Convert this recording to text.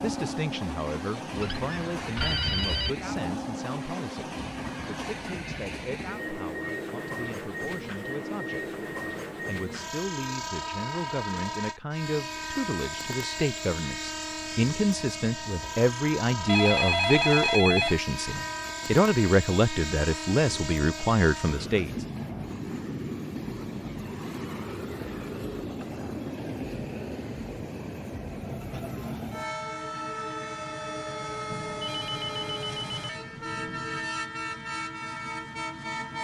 This distinction, however, would violate the maxim of good sense and sound policy, which dictates that every power ought to be in proportion to its object, and would still leave the general government in a kind of tutelage to the state governments, inconsistent with every idea of vigor or efficiency. It ought to be recollected that if less will be required from the states,